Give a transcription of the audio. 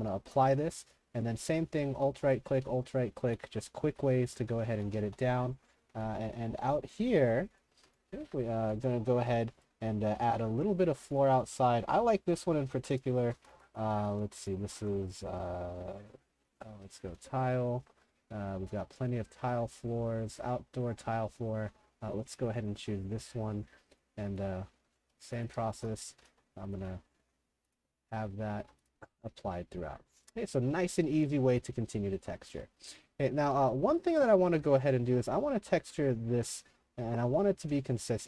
I'm going to apply this, and then same thing, alt-right click, just quick ways to go ahead and get it down. And out here, we're going to go ahead and add a little bit of floor outside. I like this one in particular. Let's see, this is, let's go tile. We've got plenty of tile floors, outdoor tile floor. Let's go ahead and choose this one, and same process. I'm going to have that applied throughout. Okay, so nice and easy way to continue to texture. Okay, now one thing that I want to go ahead and do is I want to texture this, and I want it to be consistent.